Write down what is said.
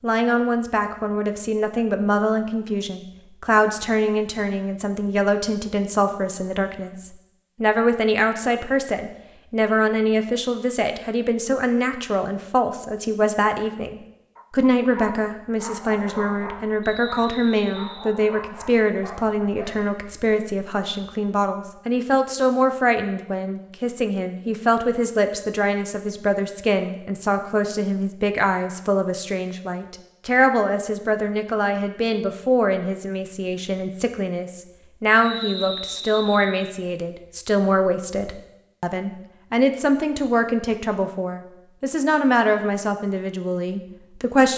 Lying on one's back one would have seen nothing but muddle and confusion, clouds turning and turning, and something yellow-tinted and sulphurous in the darkness. Never with any outside person, never on any official visit, had he been so unnatural and false as he was that evening. "Good night, Rebecca," Mrs. Flanders murmured, and Rebecca called her ma'am, though they were conspirators plotting the eternal conspiracy of hush and clean bottles. And he felt still more frightened when, kissing him, he felt with his lips the dryness of his brother's skin, and saw close to him his big eyes full of a strange light. Terrible as his brother Nikolai had been before in his emaciation and sickliness, now he looked still more emaciated, still more wasted. And it's something to work and take trouble for. This is not a matter of myself individually. The question